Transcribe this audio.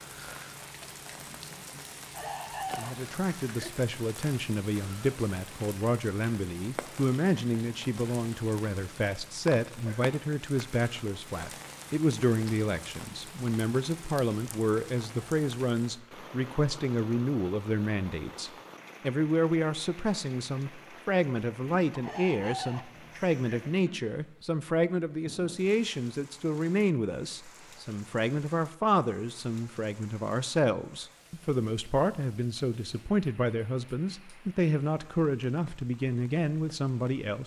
He had attracted the special attention of a young diplomat called Roger Lambeny, who, imagining that she belonged to a rather fast set, invited her to his bachelor's flat. It was during the elections, when members of Parliament were, as the phrase runs, requesting a renewal of their mandates. Everywhere we are suppressing some fragment of light and air, some fragment of nature, some fragment of the associations that still remain with us, some fragment of our fathers, some fragment of ourselves. For the most part, have been so disappointed by their husbands that they have not courage enough to begin again with somebody else.